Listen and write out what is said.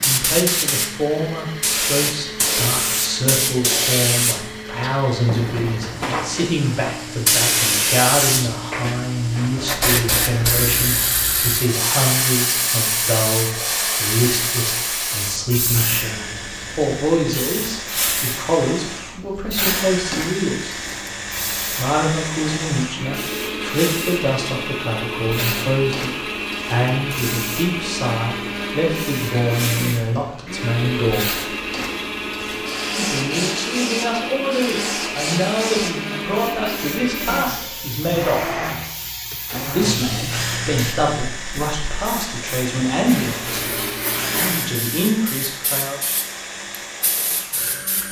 Place of the former close dark circles form like thousands of bees sitting back to back and guarding the high mystery of generation. You see the hungry and dull, listless and sleeping shadow. Or boys with collars will press your face to wheels. Martin McCool's Nietzsche flipped the dust off the clavichord and closed it, and with a deep sigh left it warming and locked its main door. It's leaving us orders, and now that you've brought us to this task, is made off. This man, bent double, rushed past the tradesman and the officer, and to the increased crowd.